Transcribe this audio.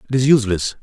It is useless.